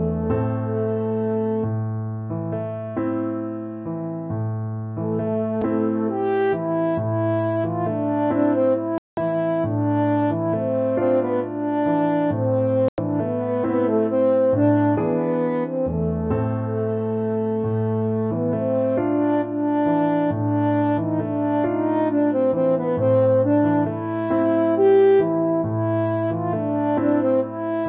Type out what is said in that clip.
(no speech)